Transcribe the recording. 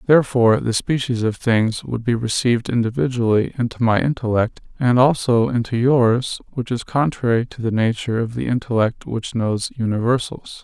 Therefore, the species of things would be received individually into my intellect, and also into yours, which is contrary to the nature of the intellect which knows universals.